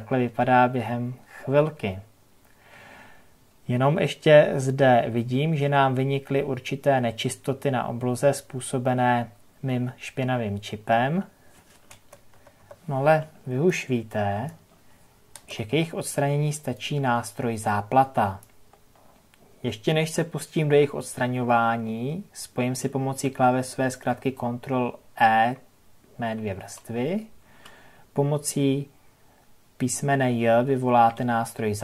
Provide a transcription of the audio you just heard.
Takhle vypadá během chvilky. Jenom ještě zde vidím, že nám vynikly určité nečistoty na obloze způsobené mým špinavým čipem. No ale vy už víte, že k jejich odstranění stačí nástroj záplata. Ještě než se pustím do jejich odstraňování, spojím si pomocí klávesové zkratky Ctrl+E mé dvě vrstvy. Pomocí písmene J vyvoláte nástroj